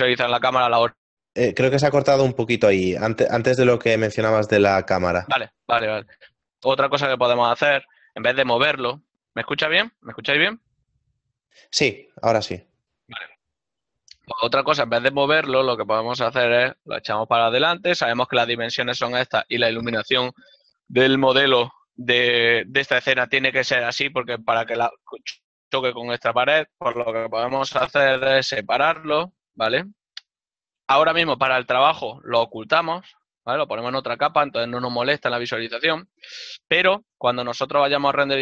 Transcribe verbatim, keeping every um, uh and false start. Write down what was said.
visualizar en la cámara la hora. Eh, creo que se ha cortado un poquito ahí, antes, antes de lo que mencionabas de la cámara. Vale, vale, vale. Otra cosa que podemos hacer, en vez de moverlo, ¿me escucha bien? ¿Me escucháis bien? Sí, ahora sí. Vale. Pues otra cosa, en vez de moverlo, lo que podemos hacer es, lo echamos para adelante, sabemos que las dimensiones son estas y la iluminación del modelo de, de esta escena tiene que ser así, porque para que la choque con esta pared, pues lo que podemos hacer es separarlo, ¿vale? Ahora mismo para el trabajo lo ocultamos, ¿vale? Lo ponemos en otra capa, entonces no nos molesta la visualización, pero cuando nosotros vayamos a renderizar